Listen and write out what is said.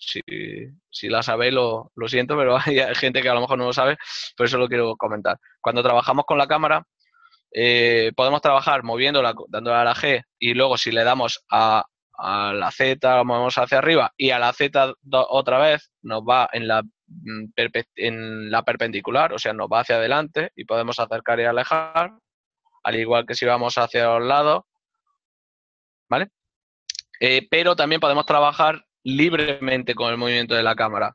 si la sabéis, lo siento, pero hay gente que a lo mejor no lo sabe, por eso lo quiero comentar. Cuando trabajamos con la cámara, podemos trabajar moviéndola, dándole a la G, y luego si le damos a la Z, la movemos hacia arriba, y a la Z otra vez, nos va en la perpendicular, o sea, nos va hacia adelante y podemos acercar y alejar, al igual que si vamos hacia los lados, ¿vale? Pero también podemos trabajar libremente con el movimiento de la cámara.